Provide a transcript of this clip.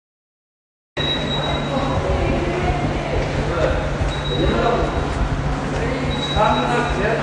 (no speech)